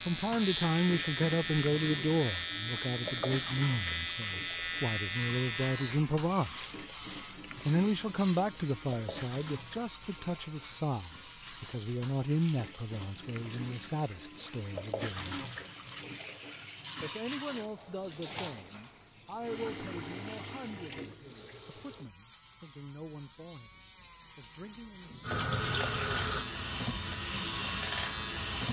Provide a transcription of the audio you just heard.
From time to time we shall get up and go to the door and look out at the great moon and say, why doesn't it look as bright as in Provence? And then we shall come back to the fireside with just the touch of a sigh, because we are not in that Provence where even the saddest stories of joy begin. If anyone else does the same, I will pay him 100 louis. The footman, thinking no one saw him, was drinking in the